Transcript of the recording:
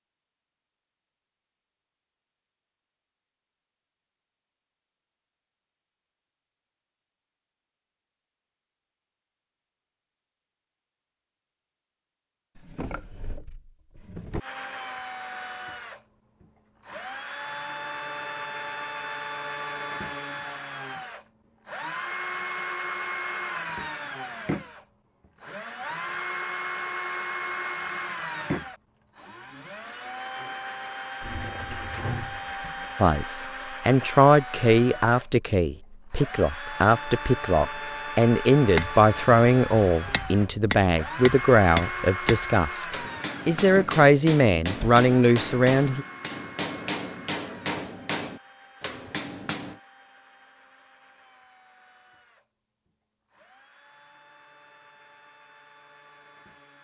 Place and tried key after key, picklock after picklock, and ended by throwing all into the bag with a growl of disgust. Is there a crazy man running loose around here?